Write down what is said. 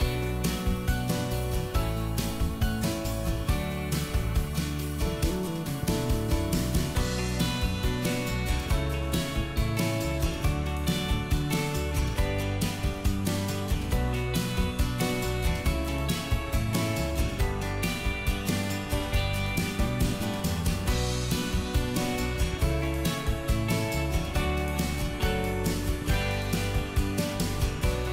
(no speech)